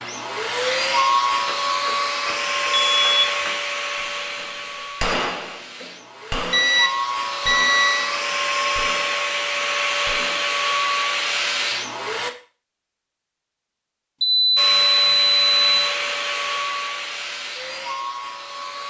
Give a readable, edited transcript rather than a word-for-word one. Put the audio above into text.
(no speech)